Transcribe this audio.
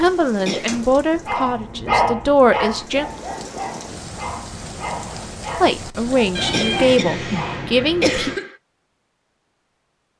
Cumberland and Border Cottages. The door is gently arranged in a gable, giving the